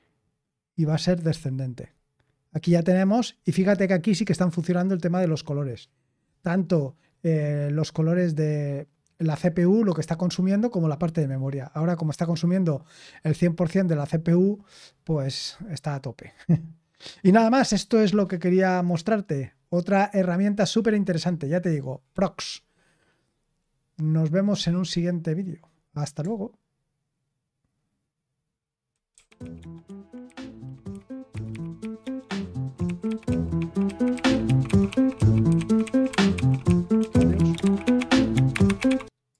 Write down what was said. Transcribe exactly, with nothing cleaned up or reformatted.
y va a ser descendente. Aquí ya tenemos, y fíjate que aquí sí que están funcionando el tema de los colores. Tanto eh, los colores de la C P U, lo que está consumiendo, como la parte de memoria. Ahora, como está consumiendo el cien por cien de la C P U, pues está a tope. Y nada más, esto es lo que quería mostrarte. Otra herramienta súper interesante, ya te digo, Prox. Nos vemos en un siguiente vídeo. Hasta luego.